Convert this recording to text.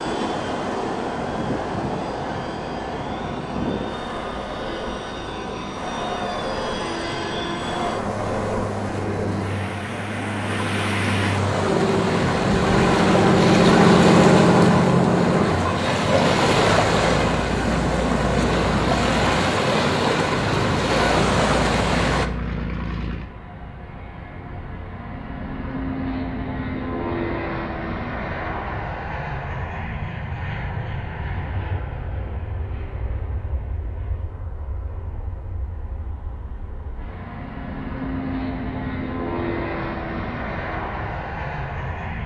(no speech)